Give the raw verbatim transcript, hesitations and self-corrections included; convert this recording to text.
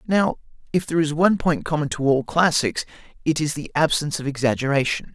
Now, if there is one point common to all classics, it is the absence of exaggeration.